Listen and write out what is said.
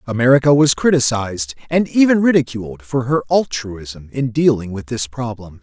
America was criticized and even ridiculed for her altruism in dealing with this problem.